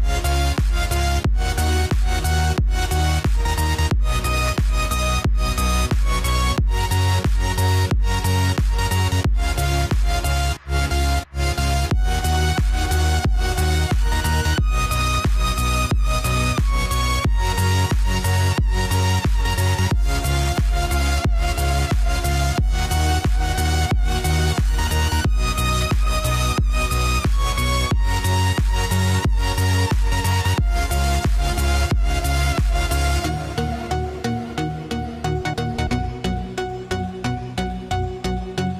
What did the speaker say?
(no speech)